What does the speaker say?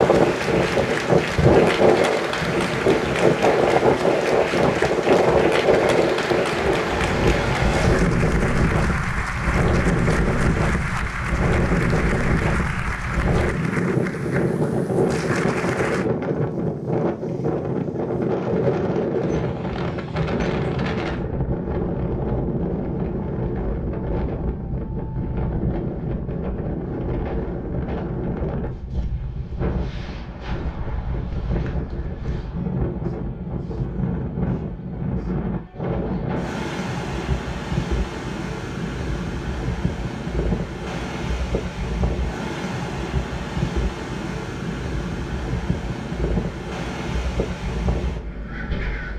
(no speech)